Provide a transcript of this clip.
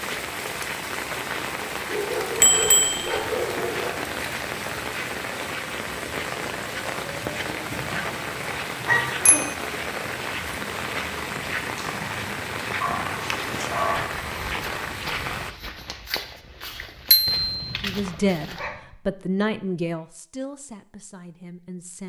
He was dead, but the nightingale still sat beside him and sang.